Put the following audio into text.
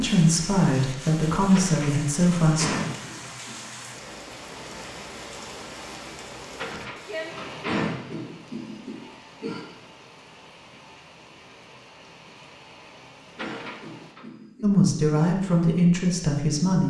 transpired that the commissary had so far said. was derived from the interest of his money.